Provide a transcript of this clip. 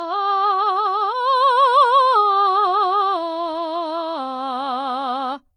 (no speech)